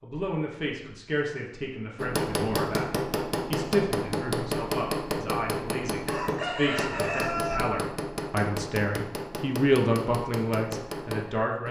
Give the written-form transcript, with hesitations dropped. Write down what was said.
A blow in the face could scarcely have taken the Frenchman more aback. He stiffened and drew himself up, his eyes blazing, his face a deathly pallor. Ivan staring. He reeled on buckling legs, and a dark red